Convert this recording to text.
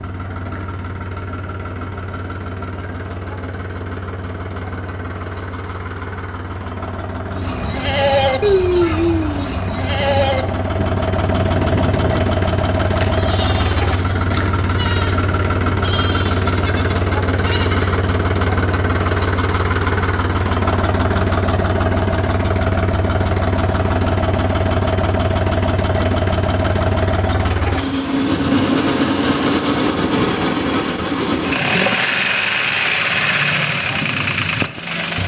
(no speech)